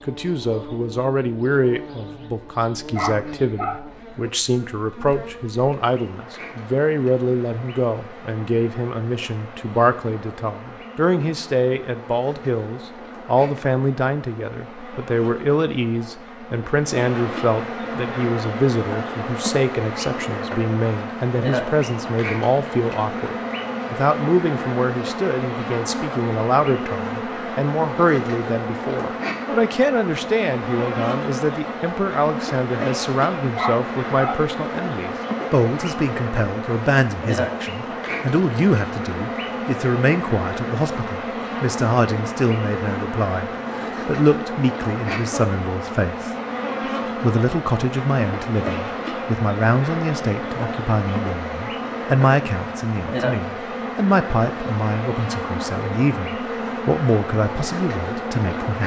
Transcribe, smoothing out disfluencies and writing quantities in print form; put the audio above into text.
Kutuzov, who was already weary of Bolkonsky's activity, which seemed to reproach his own idleness, very readily let him go, and gave him a mission to Barclay de Tolly. During his stay at Bald Hills, all the family dined together, but they were ill at ease, and Prince Andrew felt that he was a visitor for whose sake an exception was being made, and that his presence made them all feel awkward. Without moving from where he stood, he began speaking in a louder tone, and more hurriedly than before. "What I can't understand," he went on, "is that the Emperor Alexander has surrounded himself with my personal enemies. Bold has been compelled to abandon his action, and all you have to do is to remain quiet at the hospital." Mr. Harding still made no reply, but looked meekly into his son-in-law's face. "With a little cottage of my own to live in, with my rounds on the estate to occupy me in the morning, and my accounts in the afternoon, and my pipe and my Robinson Crusoe in the evening, what more could I possibly want to make me happy?"